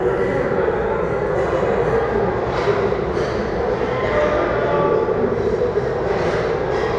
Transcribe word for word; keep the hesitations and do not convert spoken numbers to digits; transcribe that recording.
(no speech)